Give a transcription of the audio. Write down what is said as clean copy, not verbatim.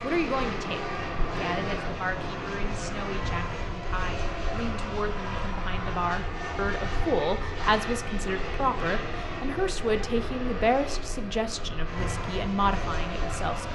What are you going to take? He added as the barkeeper in snowy jacket and tie leaned toward them from behind the bar. A fool, as was considered proper, and Hurstwood taking the barest suggestion of whiskey and modifying it with seltzer.